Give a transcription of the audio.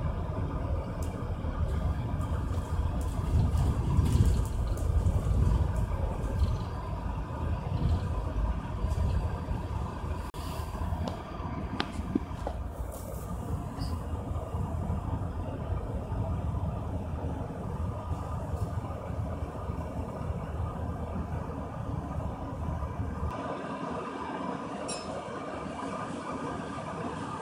(no speech)